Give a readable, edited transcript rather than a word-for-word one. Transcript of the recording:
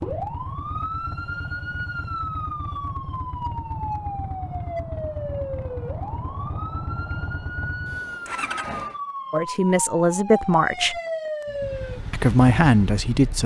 Or to Miss Elizabeth March. Of my hand as he did so.